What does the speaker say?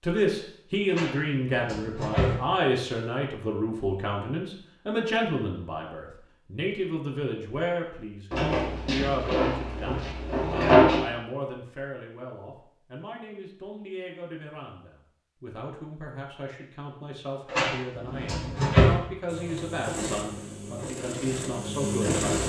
To this he in the green gabin replied, I, Sir Knight of the Rueful Countenance, am a gentleman by birth, native of the village where, please God, we are going to die. I am more than fairly well off, and my name is Don Diego de Miranda, without whom perhaps I should count myself happier than I am, not because he is a bad son, but because he is not so good.